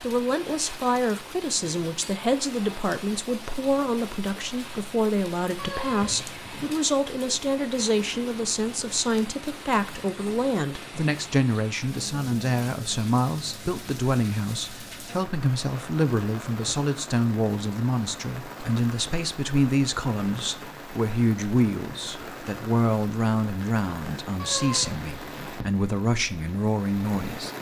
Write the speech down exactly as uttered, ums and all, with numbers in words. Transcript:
The relentless fire of criticism which the heads of the departments would pour on the production before they allowed it to pass would result in a standardization of the sense of scientific fact over the land. The next generation, the son and heir of Sir Miles, built the dwelling house, helping himself liberally from the solid stone walls of the monastery, and in the space between these columns were huge wheels that whirled round and round unceasingly, and with a rushing and roaring noise.